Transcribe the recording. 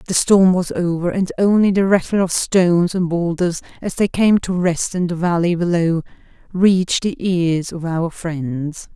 The storm was over, and only the rattle of stones and boulders as they came to rest in the valley below reached the ears of our friends.